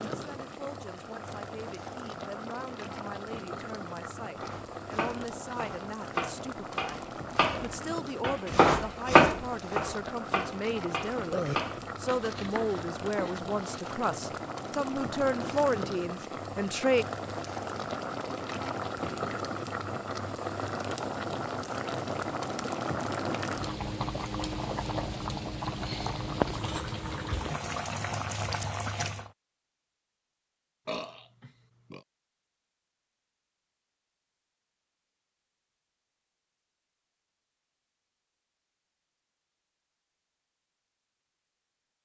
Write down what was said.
This that effulgence once my bavid heed Then round unto my lady turned my sight, And on this side and that did stupefy. But still the orbit, which the highest part Of its circumference made, is derelict, So that the mould is where was once the crust. Some who turn Florentines, and trade